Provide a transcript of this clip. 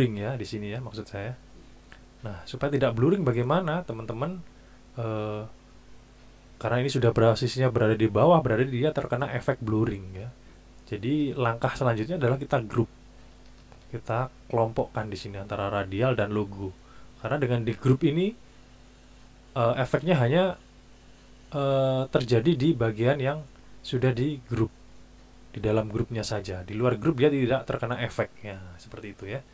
ya di sini ya maksud saya. Nah, supaya tidak blurring bagaimana teman-teman, karena ini sudah posisinya berada di bawah, berarti dia terkena efek blurring ya. Jadi langkah selanjutnya adalah kita grup, kita kelompokkan di sini antara radial dan logo. Karena dengan di grup ini efeknya hanya terjadi di bagian yang sudah di grup, di dalam grupnya saja. Di luar grup dia tidak terkena efeknya, seperti itu ya.